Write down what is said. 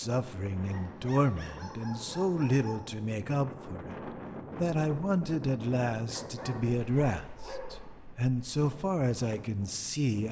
suffering in torment and so little to make up for it that I want it at last to be at rest. And so far as I can see,